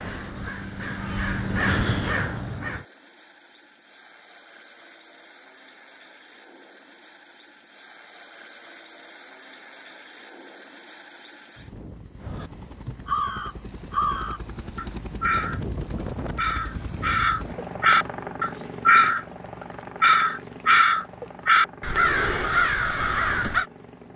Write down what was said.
(no speech)